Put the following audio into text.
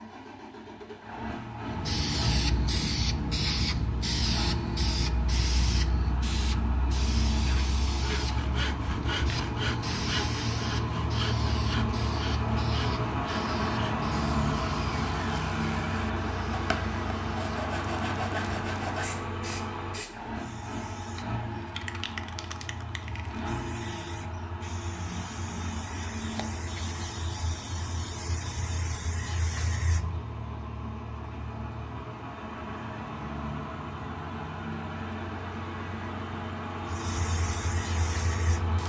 (no speech)